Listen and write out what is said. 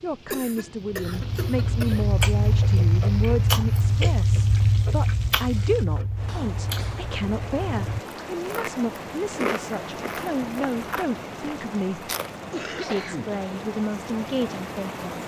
Your kind Mr. William makes me more obliged to you than words can express. But I do not want, I cannot bear. You must not listen to such. No, don't think of me, she exclaimed with a most engaging face.